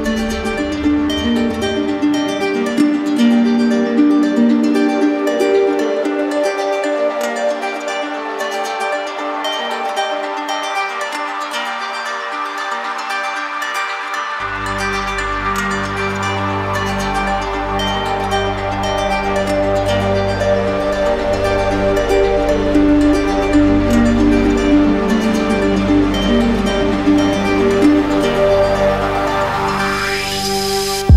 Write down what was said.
(no speech)